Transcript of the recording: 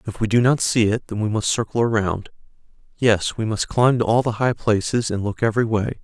If we do not see it, then we must circle around. Yes, we must climb to all the high places and look every way,